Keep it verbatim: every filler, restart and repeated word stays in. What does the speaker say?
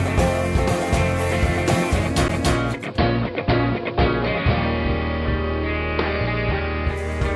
(no speech)